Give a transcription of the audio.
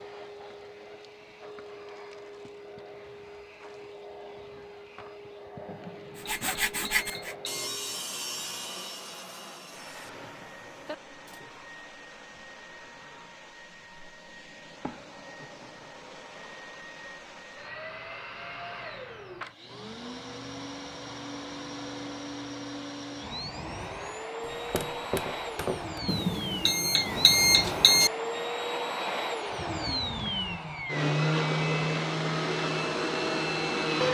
(no speech)